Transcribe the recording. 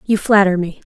You flatter me.